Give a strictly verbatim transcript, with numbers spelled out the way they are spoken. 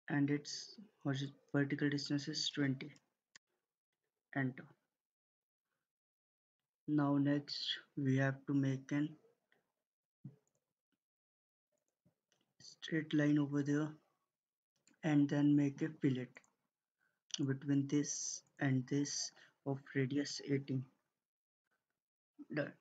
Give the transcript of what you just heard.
and its vertical distance is twenty. Enter. Now next we have to make an straight line over there and then make a fillet between this and this of radius eighteen. Done.